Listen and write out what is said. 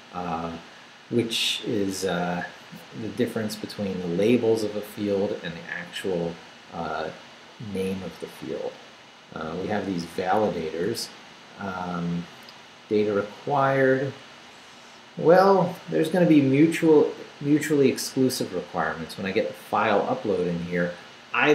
which is the difference between the labels of a field and the actual name of the field. We have these validators. Data required. Well, there's going to be mutually exclusive requirements. When I get the file upload in here,